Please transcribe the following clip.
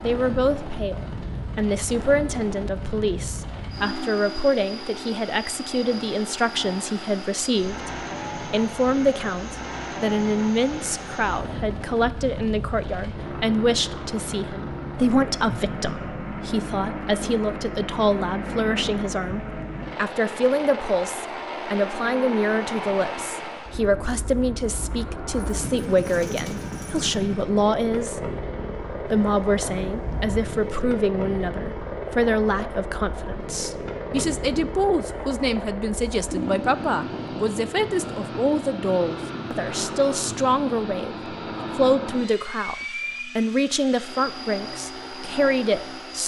They were both pale, and the superintendent of police, after reporting that he had executed the instructions he had received, informed the Count that an immense crowd had collected in the courtyard and wished to see him. "They want a victim," he thought as he looked at the tall lad flourishing his arm. After feeling the pulse and applying the mirror to the lips, he requested me to speak to the sleepwaker again. "He'll show you what law is," the mob were saying, as if reproving one another for their lack of confidence. Mrs. Adipose, whose name had been suggested by Papa, was the fattest of all the dolls. Another still stronger wave flowed through the crowd, and reaching the front ranks, carried it